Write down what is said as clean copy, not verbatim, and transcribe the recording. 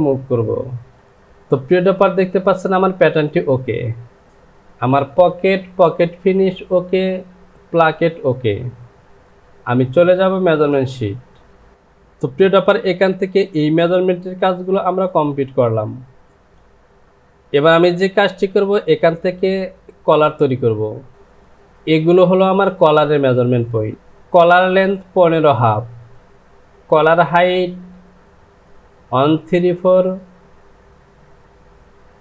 Move করব। তো প্রিয় ডপার দেখতে পাচ্ছেন আমার প্যাটার্নটি ওকে, আমার পকেট ফিনিশ ওকে, প্লাকেট ওকে। আমি চলে যাব মেজারমেন্ট শিট। তো প্রিয় ডপার এখান থেকে এই মেজারমেন্টের কাজগুলো আমরা কমপ্লিট করলাম। এবার আমি যে কাজটি করব, এখান থেকে কলার তৈরি করব। এগুলো হলো আমার কলারের মেজারমেন্ট পয়েন্ট। কলার লেন্থ 15.5, কলার হাইট 134,